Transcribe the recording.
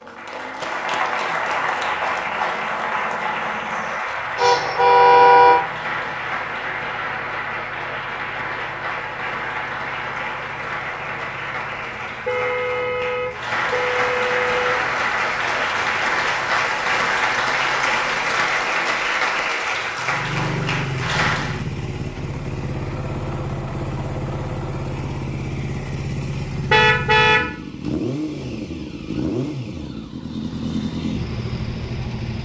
(no speech)